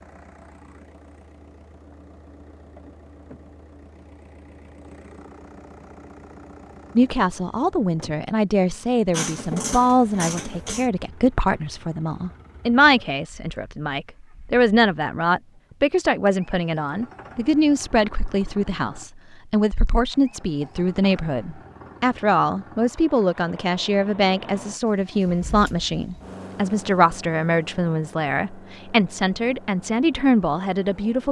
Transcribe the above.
Newcastle all the winter, and I dare say there will be some balls, and I will take care to get good partners for them all. In my case, interrupted Mike, there was none of that rot. Bickerstaffe wasn't putting it on. The good news spread quickly through the house, and with proportionate speed through the neighborhood. After all, most people look on the cashier of a bank as a sort of human slot machine. As Mr. Rossiter emerged from his lair, and centered, and Sandy Turnbull headed a beautiful